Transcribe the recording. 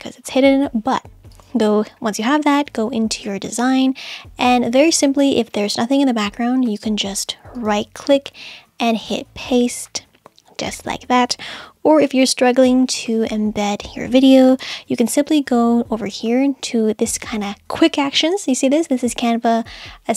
because it's hidden, but once you have that, go into your design, and very simply, if there's nothing in the background, you can just right click and hit paste, just like that. Or if you're struggling to embed your video, you can simply go over here to this kind of quick actions. You see this? This is Canva